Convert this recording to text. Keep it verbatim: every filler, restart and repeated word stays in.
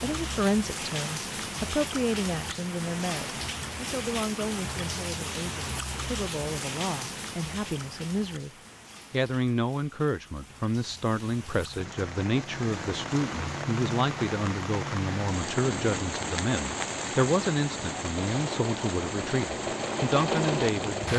It is a forensic term, appropriating actions and their merits, and so belongs only to intelligent agents, capable of the law, and happiness and misery. Gathering no encouragement from this startling presage of the nature of the scrutiny he was likely to undergo from the more mature judgments of the men, there was an instant when the young soldier would have retreated, and Duncan and David